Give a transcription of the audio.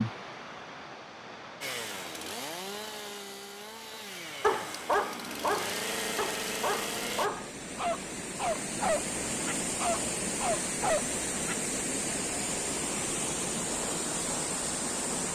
(no speech)